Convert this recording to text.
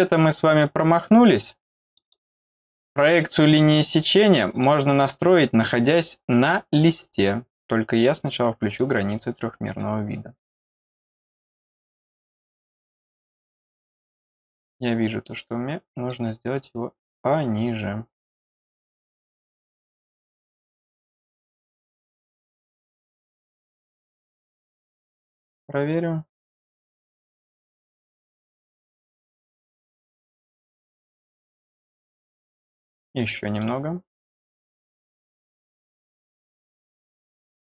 Это мы с вами промахнулись. Проекцию линии сечения можно настроить, находясь на листе. Только я сначала включу границы трехмерного вида. Я вижу то, что мне нужно сделать его пониже. Проверим. Еще немного.